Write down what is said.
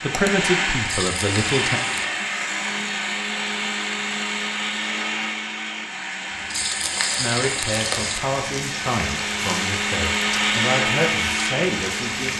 The primitive people of the little town. Now it's here for passing triumph from the faith, and I've heard them say that we give